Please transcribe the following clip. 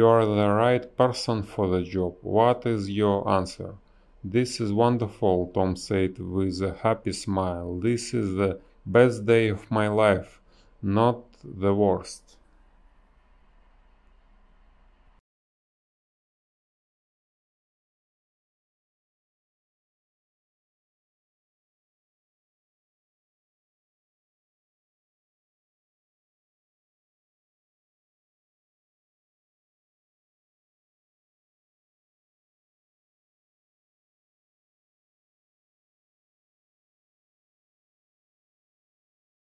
You are the right person for the job. What is your answer? This is wonderful, Tom said with a happy smile. This is the best day of my life, not the worst.